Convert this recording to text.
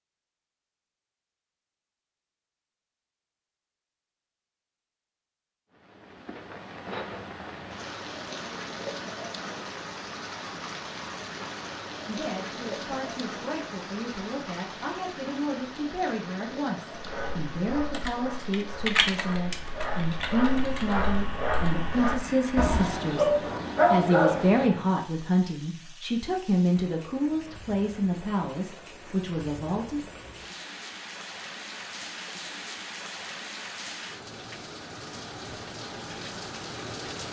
Yes, the car is too frightful for you to look at. I have given orders to bury her at once. He there at the palace gate stood prisoner, and the queen his mother, and the princesses his sisters. As he was very hot with hunting, she took him into the coolest place in the palace, which was a vaulted